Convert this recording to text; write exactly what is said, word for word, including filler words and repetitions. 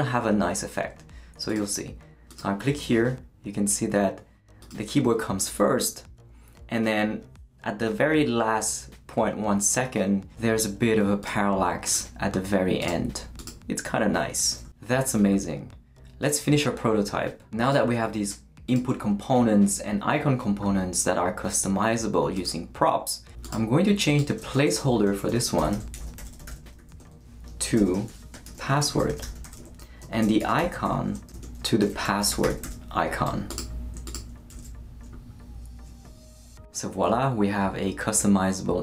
have a nice effect. So you'll see. So I click here, you can see that the keyboard comes first, and then at the very last zero point one second, there's a bit of a parallax at the very end. It's kind of nice. That's amazing. Let's finish our prototype. Now that we have these input components and icon components that are customizable using props, I'm going to change the placeholder for this one to password and the icon to the password icon. So voila, we have a customizable